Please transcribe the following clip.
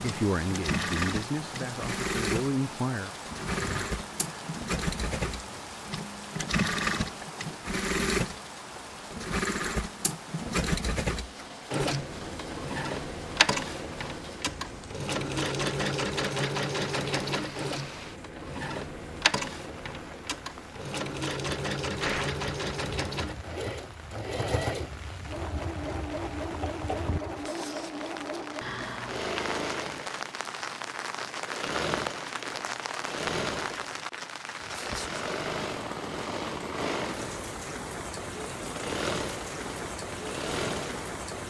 If you are engaged in business, that officer will inquire.